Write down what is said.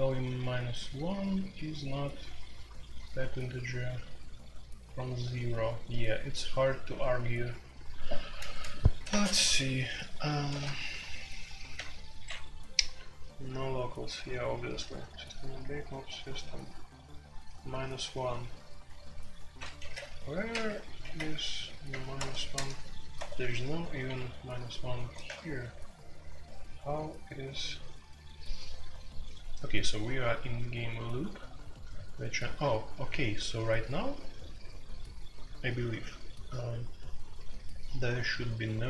Value -1 is not that integer from 0. Yeah, it's hard to argue. Let's see. No locals, yeah, obviously. System backup system -1. Where is -1? There's no even -1 here. How it is? Okay, so we are in game loop. Oh, okay, so right now I believe there should be no